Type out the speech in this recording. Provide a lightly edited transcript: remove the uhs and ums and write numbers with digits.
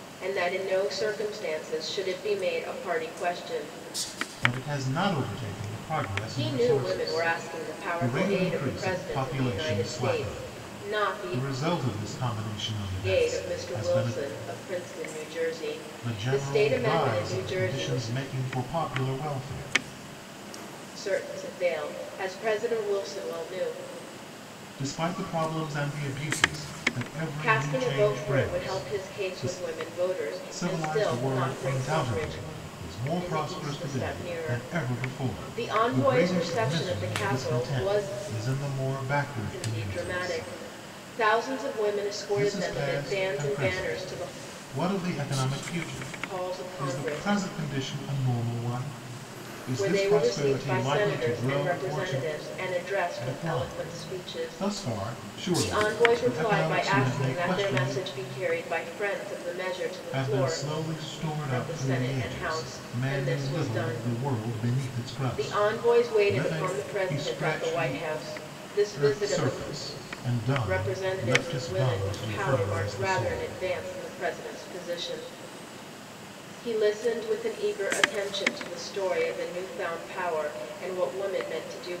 and that in no circumstances should it be made a party question. But it has not overtaken the progress in resources. He knew women were asking the powerful aid of the President of the United States, not the result of this combination of events aid of Mr. Wilson of Princeton, New Jersey. The state amendment in New Jersey was making for popular welfare. Certain to fail, as President Wilson well knew. Despite the problems and the abuses that every casting a vote for it would help his case with women voters, and still not bring suffrage more prosperous today than ever before. The envoy's reception at the Capitol was indeed dramatic. Thousands of women escorted them amid bands and banners to the What of the economic future? Halls of Congress. Is the present condition a normal one? Is where they were received by senators and representatives and addressed with eloquent speeches. Thus far, surely, the envoys replied by asking that their message be carried by friends of the measure to the floor of the Senate and House, and this was done. The envoys waited upon the President at the White House. This visit of the representatives was willing to power march rather in advance than the President's position. He listened with an eager attention to the story of the newfound power and what women meant to do